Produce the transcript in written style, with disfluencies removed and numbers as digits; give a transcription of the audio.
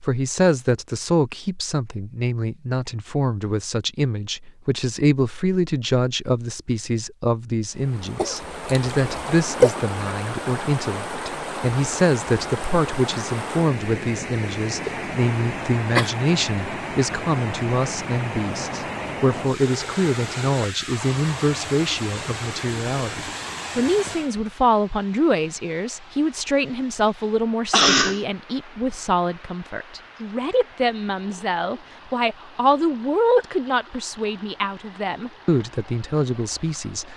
For he says that the soul keeps something, namely, not informed with such image, which is able freely to judge of the species of these images, and that this is the mind or intellect. And he says that the part which is informed with these images, namely the imagination, is common to us and beasts. Wherefore it is clear that knowledge is in inverse ratio of materiality. When these things would fall upon Drouet's ears, he would straighten himself a little more stiffly and eat with solid comfort. Credit them, Mademoiselle. Why, all the world could not persuade me out of them. Food that the intelligible species